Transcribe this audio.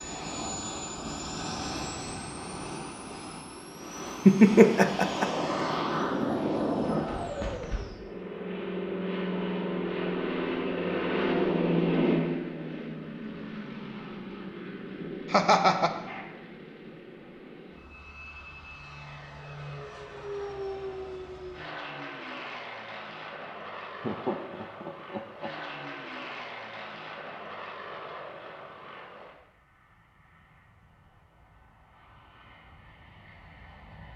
(no speech)